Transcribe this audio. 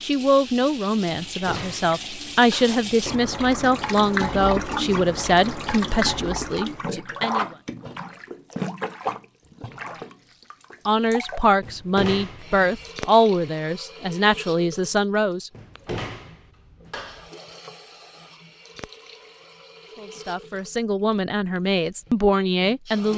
She wove no romance about herself. "I should have dismissed myself long ago," she would have said tempestuously to anyone. Honors, parks, money, birth, all were theirs, as naturally as the sun rose. Old stuff for a single woman and her maids. Bornier and the